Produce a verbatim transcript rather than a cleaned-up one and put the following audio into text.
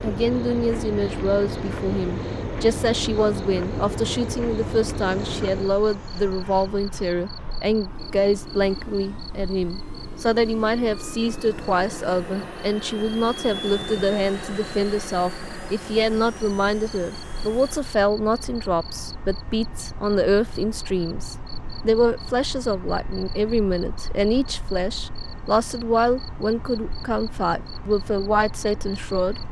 Again, Dunya's image rose before him, just as she was when, after shooting the first time, she had lowered the revolver in terror and gazed blankly at him, so that he might have seized her twice over, and she would not have lifted her hand to defend herself if he had not reminded her. The water fell not in drops, but beat on the earth in streams. There were flashes of lightning every minute, and each flash lasted while one could count five. With a white satin shroud,